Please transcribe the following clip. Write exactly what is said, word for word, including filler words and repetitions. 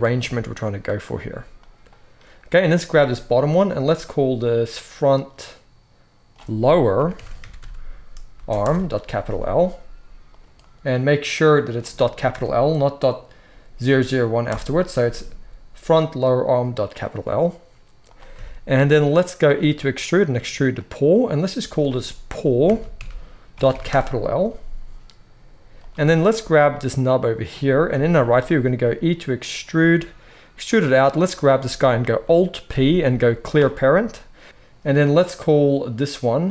arrangement we're trying to go for here. Okay, and let's grab this bottom one and let's call this front lower arm dot capital L, and make sure that it's dot capital L, not dot zero zero one afterwards. So it's front lower arm dot capital L. And then let's go E to extrude and extrude the paw, and let's just call this paw dot capital L. And then let's grab this nub over here, and in our right view we're going to go E to extrude, extrude it out. Let's grab this guy and go Alt P and go clear parent. And then let's call this one